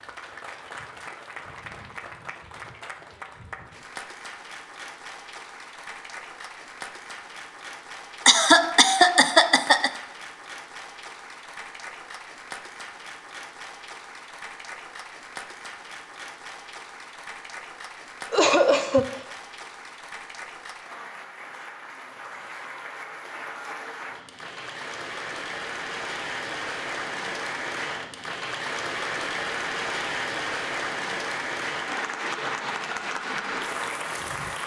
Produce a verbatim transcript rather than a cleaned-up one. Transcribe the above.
(no speech)